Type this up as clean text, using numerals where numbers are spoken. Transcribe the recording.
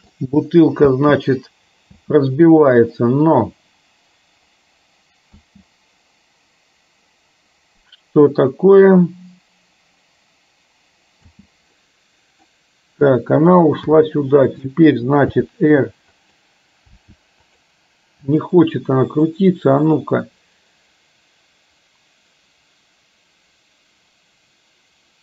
бутылка, значит, разбивается, но что такое? Так, она ушла сюда. Теперь, значит, R. Не хочет она крутиться. А ну-ка.